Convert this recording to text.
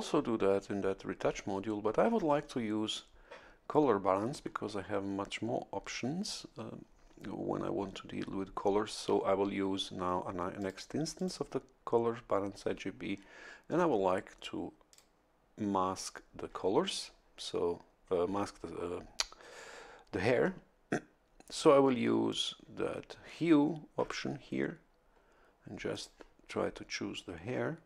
also do that in that retouch module, but I would like to use color balance because I have much more options when I want to deal with colors. So I will use now a next instance of the color balance RGB, and I would like to mask the colors, so mask the hair. So I will use that hue option here and just try to choose the hair.